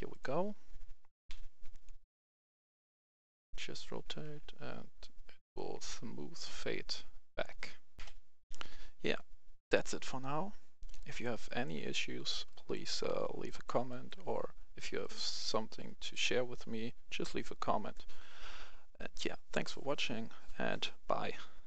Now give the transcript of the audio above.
Here we go. Just rotate and it will smooth fade back. Yeah, that's it for now. If you have any issues, please leave a comment, or if you have something to share with me, just leave a comment. And yeah, thanks for watching and bye.